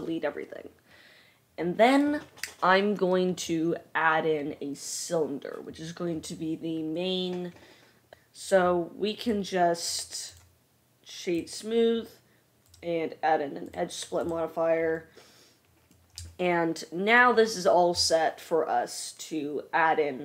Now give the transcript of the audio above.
delete everything. And then I'm going to add in a cylinder, which is going to be the main. So we can just shade smooth and add in an edge split modifier. And now this is all set for us to add in